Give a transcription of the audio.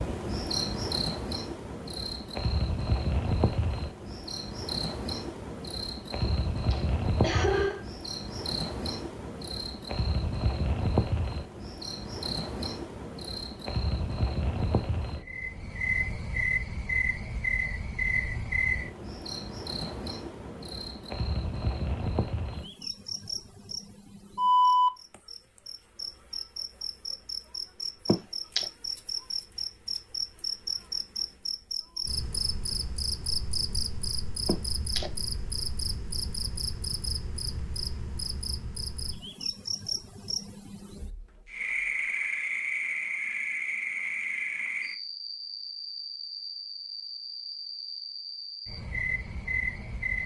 (no speech)